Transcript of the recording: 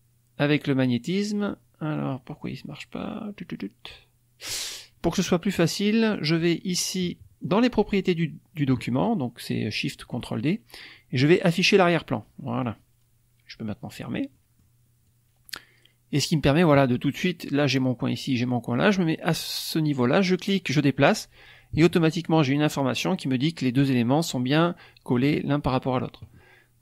avec le magnétisme. Alors, pourquoi il ne marche pas? Pour que ce soit plus facile, je vais ici dans les propriétés du document, donc c'est Shift Ctrl D, et je vais afficher l'arrière-plan. Voilà. Je peux maintenant fermer. Et ce qui me permet, voilà, de tout de suite, là j'ai mon coin ici, j'ai mon coin là, je me mets à ce niveau-là, je clique, je déplace, et automatiquement j'ai une information qui me dit que les deux éléments sont bien collés l'un par rapport à l'autre.